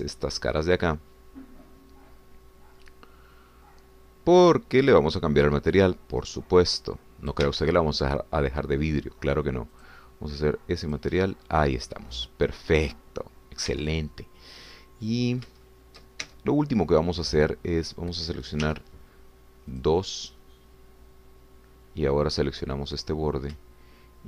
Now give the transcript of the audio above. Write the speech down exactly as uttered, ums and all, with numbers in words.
Esta estas caras de acá, porque le vamos a cambiar el material, por supuesto. No creo usted que la vamos a dejar, a dejar de vidrio, claro que no. Vamos a hacer ese material, ahí estamos, perfecto, excelente. Y lo último que vamos a hacer es, vamos a seleccionar dos, y ahora seleccionamos este borde